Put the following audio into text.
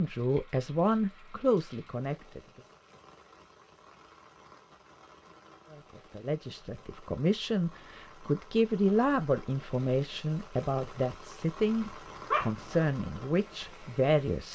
drew as one closely connected to the work of the Legislative Commission could give reliable information about that sitting, concerning which various